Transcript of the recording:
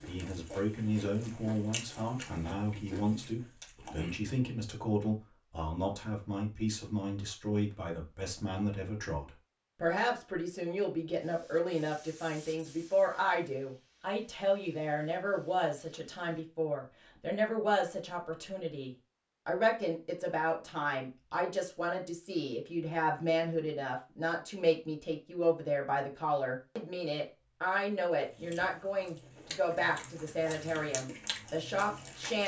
He has broken his own poor wife's heart, and now he wants to... Don't you think it, Mr. Caudle. I'll not have my peace of mind destroyed by the best man that ever trod." "Perhaps pretty soon you'll be getting up early enough to find things before I do. I tell you there never was such a time before. There never was such opportunity. I reckon it's about time. I just wanted to see if you'd have manhood enough not to make me take you over there by the collar. I'd mean it. I know it. You're not going to go back to the sanitarium. The shop shan't